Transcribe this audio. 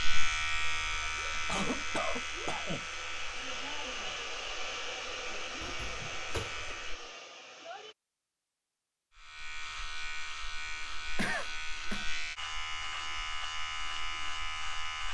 (no speech)